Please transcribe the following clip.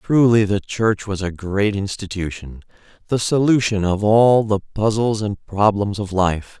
Truly, the church was a great institution, the solution of all the puzzles and problems of life.